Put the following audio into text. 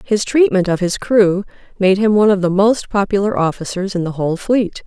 His treatment of his crew made him one of the most popular officers in the whole fleet.